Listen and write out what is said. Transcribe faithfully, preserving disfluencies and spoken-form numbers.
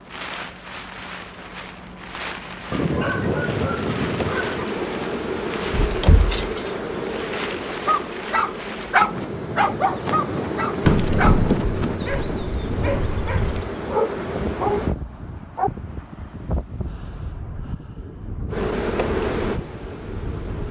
(no speech)